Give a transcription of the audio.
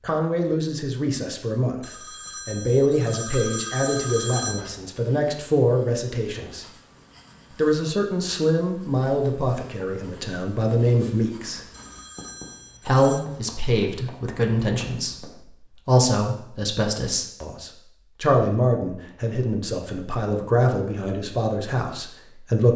Conway loses his recess for a month, and Bailey has a page added to his Latin lessons for the next 4 recitations. There is a certain slim, mild apothecary in the town by the name of Meeks. Hell is paved with good intentions. Also, asbestos. Charlie Marden had hidden himself in a pile of gravel behind his father's house and looked